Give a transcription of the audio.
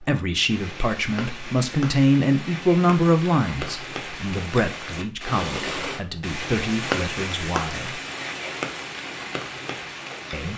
Every sheet of parchment must contain an equal number of lines, and the breadth of each column had to be 30 letters wide. A.